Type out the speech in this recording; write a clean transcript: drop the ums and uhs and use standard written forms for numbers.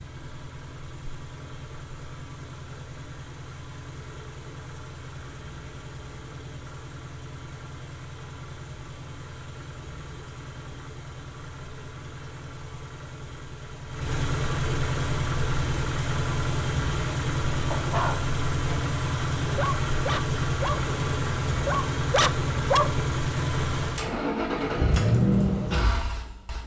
(no speech)